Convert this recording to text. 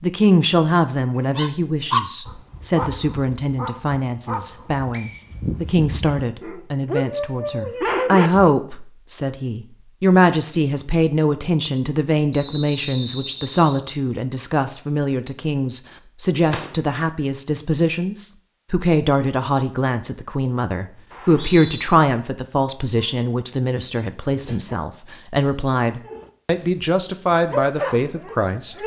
"The king shall have them whenever he wishes," said the superintendent of finances, bowing. The king started and advanced towards her. "I hope," said he, "your majesty has paid no attention to the vain declamations which the solitude and disgust familiar to kings suggest to the happiest dispositions?" Fouquet darted a haughty glance at the queen mother, who appeared to triumph at the false position in which the minister had placed himself, and replied, "Might be justified by the faith of Christ,